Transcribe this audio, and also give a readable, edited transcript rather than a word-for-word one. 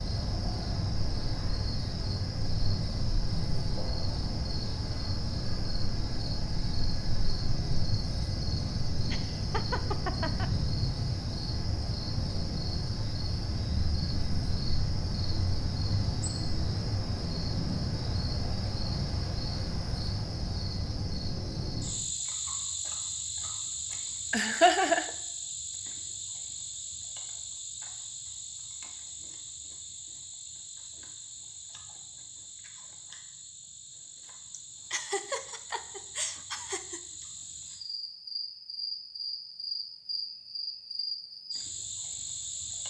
(no speech)